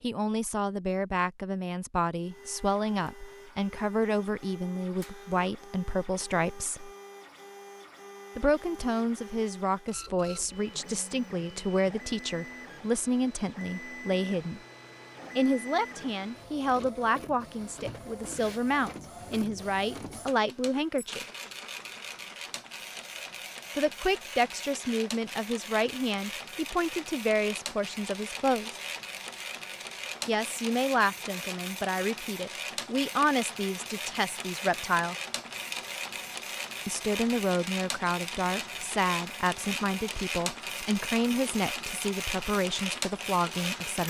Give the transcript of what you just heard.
He only saw the bare back of a man's body, swelling up and covered over evenly with white and purple stripes. The broken tones of his raucous voice reached distinctly to where the teacher, listening intently, lay hidden. In his left hand, he held a black walking stick with a silver mount. In his right, a light blue handkerchief. With a quick, dexterous movement of his right hand, he pointed to various portions of his clothes. Yes, you may laugh, gentlemen, but I repeat it. We honest thieves detest these reptiles. He stood in the road near a crowd of dark, sad, absent-minded people and craned his neck to see the preparations for the flogging of 7